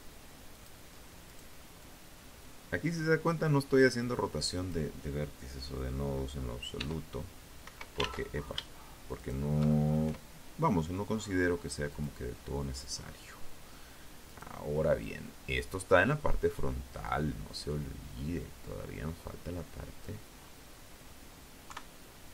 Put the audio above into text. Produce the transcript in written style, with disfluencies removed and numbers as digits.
Aquí, si se da cuenta, no estoy haciendo rotación de vértices o de nodos en lo absoluto, porque no, no considero que sea como que de todo necesario. Ahora bien, esto está en la parte frontal, no se olvide, todavía nos falta la parte